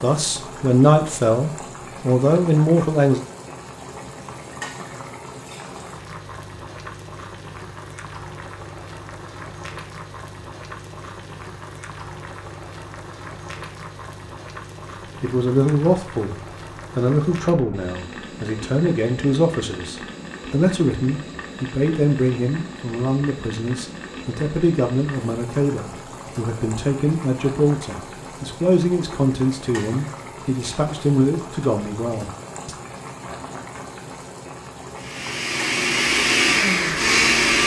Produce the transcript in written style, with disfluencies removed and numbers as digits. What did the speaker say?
Thus, when night fell, although in mortal anxiety, it was a little wrathful and a little troubled now, as he turned again to his officers. The letter written, he bade them bring him from among the prisoners the Deputy Governor of Maracaibo, who had been taken at Gibraltar. Disclosing its contents to him, he dispatched him with it to Don Miguel.